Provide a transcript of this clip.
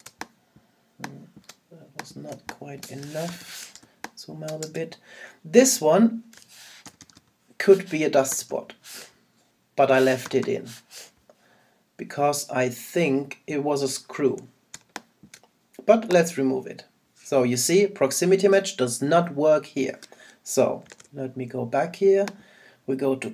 That was not quite enough. Zoom out a bit. This one could be a dust spot, but I left it in because I think it was a screw. But let's remove it. So you see, proximity match does not work here. So let me go back here. We go to